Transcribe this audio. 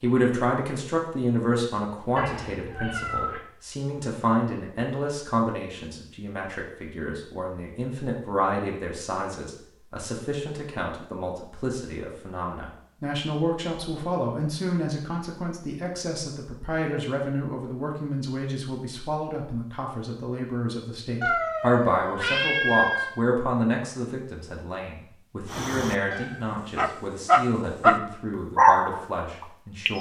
He would have tried to construct the universe on a quantitative principle, seeming to find in endless combinations of geometric figures or in the infinite variety of their sizes a sufficient account of the multiplicity of phenomena. National workshops will follow, and soon, as a consequence, the excess of the proprietor's revenue over the workingmen's wages will be swallowed up in the coffers of the laborers of the state. Hard by were several blocks whereupon the necks of the victims had lain, with here and there deep notches where the steel had bitten through the guard of flesh and shore.